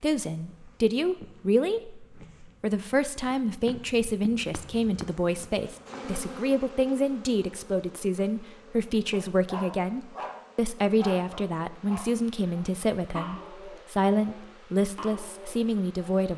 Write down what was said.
Gozen, did you? Really? For the first time, a faint trace of interest came into the boy's face. Disagreeable things indeed, exploded Susan, her features working again. This every day after that, when Susan came in to sit with him. Silent, listless, seemingly devoid of